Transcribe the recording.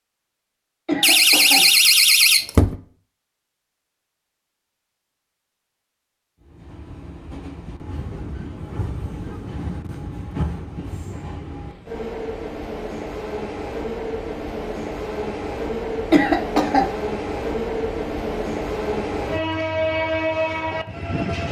(no speech)